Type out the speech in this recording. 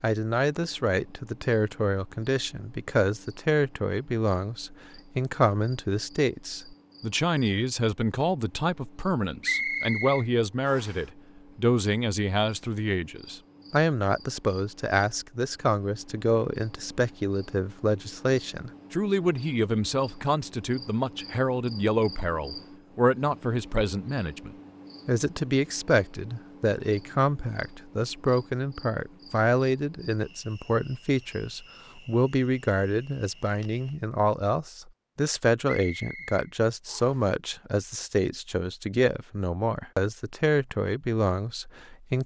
I deny this right to the territorial condition because the territory belongs in common to the states. The Chinese has been called the type of permanence, and well he has merited it, dozing as he has through the ages. I am not disposed to ask this Congress to go into speculative legislation. Truly would he of himself constitute the much heralded Yellow Peril, were it not for his present management. Is it to be expected that a compact thus broken in part, violated in its important features, will be regarded as binding in all else? This federal agent got just so much as the states chose to give, no more, as the territory belongs in